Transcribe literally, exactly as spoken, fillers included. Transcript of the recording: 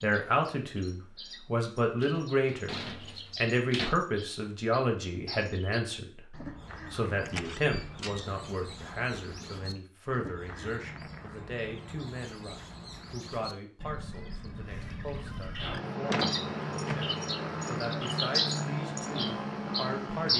their altitude was but little greater, and every purpose of geology had been answered, so that the attempt was not worth the hazard of any further exertion. On the day, two men arrived, who brought a parcel from the next post out, so that besides these two, our party